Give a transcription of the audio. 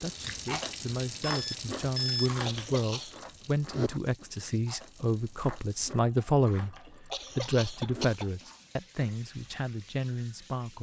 Duchesses, the most delicate and charming women in the world, went into ecstasies over couplets like the following, addressed to the federates: "Let things which had a genuine sparkle